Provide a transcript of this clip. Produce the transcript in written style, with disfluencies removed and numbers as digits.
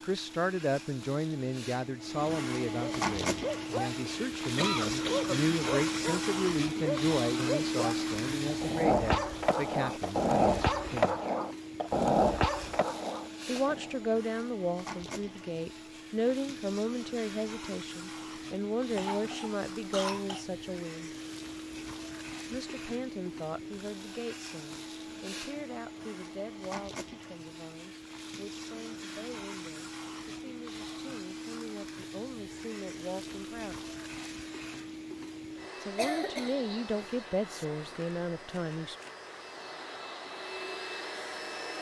Chris started up and joined the men gathered solemnly about the grave. And as he searched among them, he knew a great sense of relief and joy when he saw standing at the graveyard the captain of the king. He watched her go down the walk and through the gate, noting her momentary hesitation and wondering where she might be going in such a wind. Mr. Panton thought he heard the gate slam, and peered out through the dead wild cucumber vines which framed the bay window to see Mrs. Cheney coming up the only cement walk in Prouty. It's a wonder to me you don't get bed sores the amount of time you